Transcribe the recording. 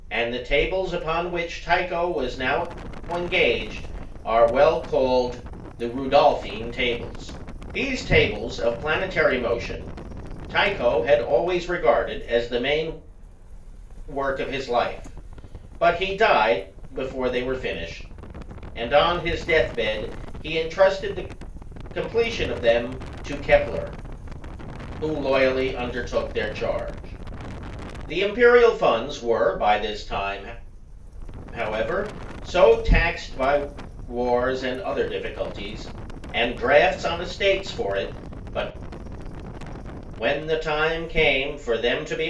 and the tables upon which Tycho was now engaged are well called the Rudolphine tables. These tables of planetary motion Tycho had always regarded as the main work of his life, but he died before they were finished, and on his deathbed he entrusted the completion of them to Kepler, who loyally undertook their charge. The imperial funds were, by this time, however, so taxed by wars and other difficulties, and drafts on estates for it, but when the time came for them to be